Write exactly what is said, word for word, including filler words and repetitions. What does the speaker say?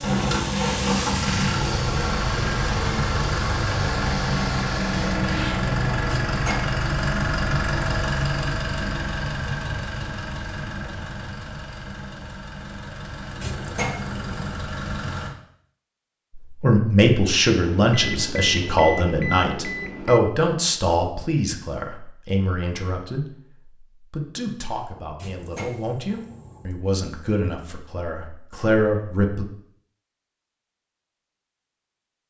Or maple sugar lunches, as she called them at night. "Oh, don't stall, please, Clara," Amory interrupted. "But do talk about me a little, won't you?" It wasn't good enough for Clara. Clara Ripley